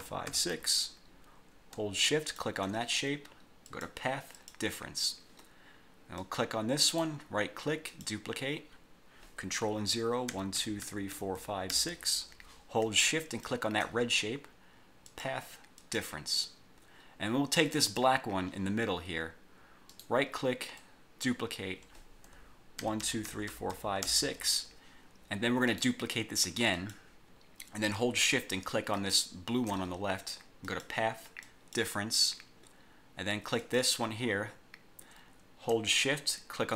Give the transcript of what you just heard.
5, 6. Hold Shift, click on that shape, go to Path, Difference. Now we'll click on this one, right click, duplicate, Control and 0, 1, 2, 3, 4, 5, 6. Hold Shift and click on that red shape, Path, Difference. And we'll take this black one in the middle here, right click, duplicate, 1, 2, 3, 4, 5, 6. And then we're going to duplicate this again, and then hold Shift and click on this blue one on the left, go to Path, Difference, and then click this one here, hold Shift, click on